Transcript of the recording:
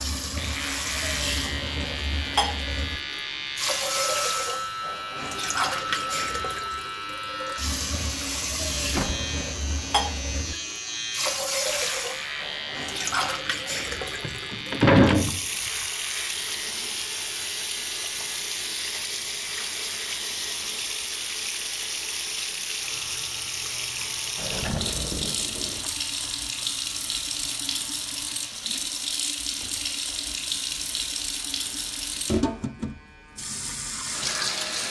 (no speech)